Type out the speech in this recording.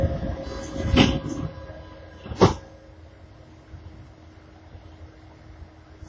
(no speech)